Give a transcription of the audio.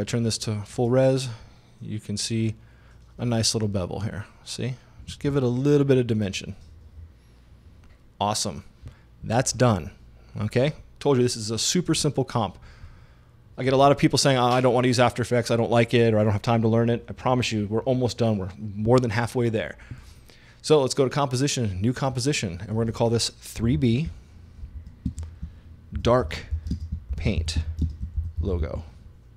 I turn this to full res, you can see a nice little bevel here. See? Just give it a little bit of dimension. Awesome. That's done. Okay? Told you this is a super simple comp. I get a lot of people saying, oh, I don't want to use After Effects, I don't like it, or I don't have time to learn it. I promise you, we're almost done. We're more than halfway there. So let's go to composition, new composition, and we're going to call this 3B Dark Paint Logo.